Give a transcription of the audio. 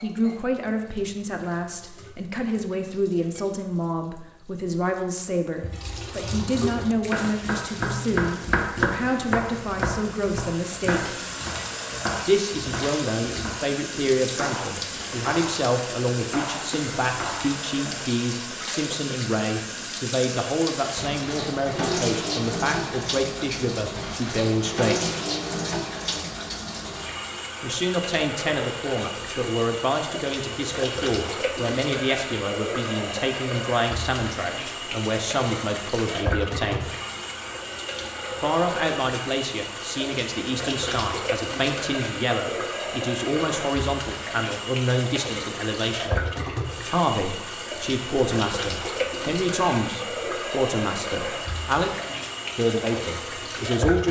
He grew quite out of patience at last, and cut his way through the insulting mob with his rival's saber, but he did not know what measures to pursue, or how to rectify so gross a mistake. This is as well known as the favourite theory of Franklin, who had himself, along with Richardson, Bache, Beechey, Dease, Simpson and Ray, surveyed the whole of that same North American coast from the back of Great Fish River to Bering Strait. We soon obtained 10 of the former, but were advised to go into Biscoe Fjord, where many of the Eskimo were busy in taking and drying salmon trout, and where some would most probably be obtained. The far-off outline of Glacier, seen against the eastern sky, has a faint tinge of yellow. It is almost horizontal and of unknown distance in elevation. Harvey, Chief Quartermaster. Henry Toms, Quartermaster. Alec, 3rd of April. It was all